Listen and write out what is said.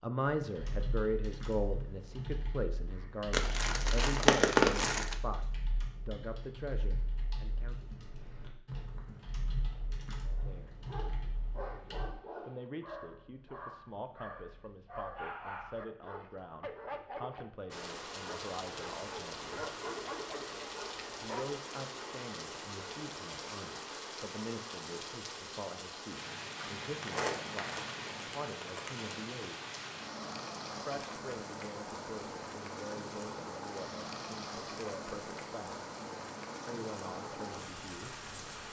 A miser had buried his gold in a secret place in his garden. Every day he went to the spot, dug up the treasure, and counted it. There. When they reached it, Hugh took a small compass from his pocket and set it on the ground, contemplating it on the horizon alternately. He rose up standing and received him at once, but the minister made haste to fall at his feet, and kissing him replied, "Pardon, O King of the age." Fresh spring began to burst in the very bosom of warheads, seemed to pour a perfect flower. Harry went on, turning to Hugh.